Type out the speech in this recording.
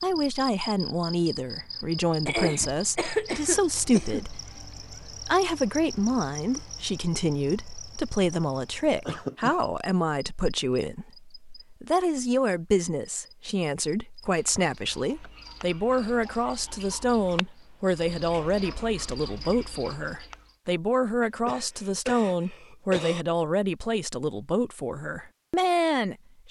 I wish I hadn't one either, rejoined the princess. It is so stupid. I have a great mind, she continued, to play them all a trick. How am I to put you in? That is your business, she answered, quite snappishly. They bore her across to the stone, where they had already placed a little boat for her. Man,